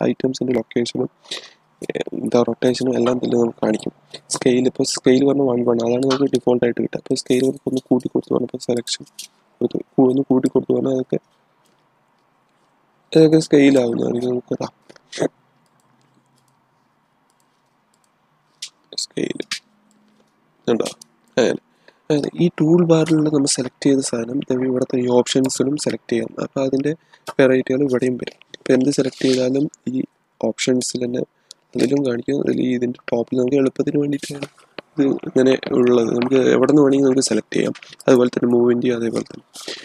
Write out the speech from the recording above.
ഐറ്റംസിൻ്റെ ലൊക്കേഷനും റൊട്ടേഷനും എല്ലാം തന്നെ നമുക്ക് കാണിക്കും. സ്കെയിൽ ഇപ്പോൾ സ്കെയിൽ പറഞ്ഞാൽ 1:1 അതാണ് നമുക്ക് ഡിഫോൾട്ടായിട്ട് കിട്ടുക. അപ്പോൾ സ്കെയിൽ നമുക്ക് ഒന്ന് കൂട്ടി കൊടുത്തു പറഞ്ഞപ്പോൾ സെലക്ഷൻ ഒന്ന് കൂട്ടി കൊടുത്തു പറഞ്ഞാൽ അതൊക്കെ സ്കെയിലാവുന്നതാണെങ്കിൽ നമുക്ക് സ്കെയിൽ ഉണ്ടോ അങ്ങനെ ഈ ടൂൾ ബാറിലുള്ള നമ്മൾ സെലക്ട് ചെയ്ത സാധനം ഇവിടുത്തെ ഈ ഓപ്ഷൻസിലും സെലക്ട് ചെയ്യാം. അപ്പോൾ അതിൻ്റെ വെറൈറ്റികൾ ഇവിടെയും വരും. ഇപ്പോൾ എന്ത് സെലക്ട് ചെയ്താലും ഈ ഓപ്ഷൻസിൽ തന്നെ അതിലും കാണിക്കും. അതിൽ ഇതിൻ്റെ ടോപ്പിൽ നമുക്ക് എളുപ്പത്തിന് വേണ്ടിയിട്ടാണ് ഇത് ഇങ്ങനെ ഉള്ളത്. നമുക്ക് എവിടെ നിന്ന് വേണമെങ്കിൽ നമുക്ക് സെലക്ട് ചെയ്യാം. അതുപോലെ തന്നെ മൂവിൻ്റെയും അതേപോലെ തന്നെ